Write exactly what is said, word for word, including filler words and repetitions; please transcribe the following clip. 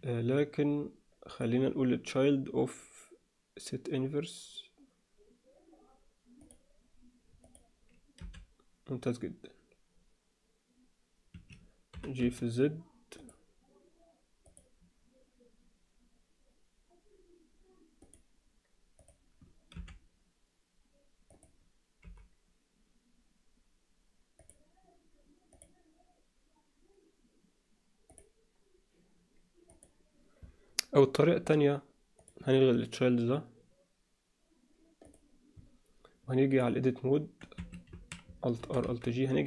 آه لكن خلينا نقول child of set inverse. ممتاز جدا. جي في زد او الطريقة التانية هنلغي التشايلد ده وهنيجي على الايديت مود Alt R Alt G، هنيجي